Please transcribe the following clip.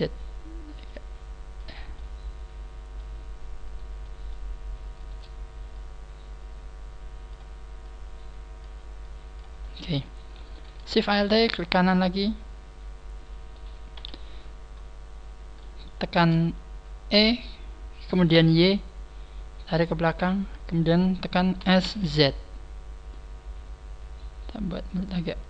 Oke, Shift Alt klik kanan lagi, tekan E, kemudian Y, tarik ke belakang, kemudian tekan SZ. Kita buat agak